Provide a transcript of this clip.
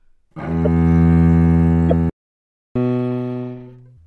(no speech)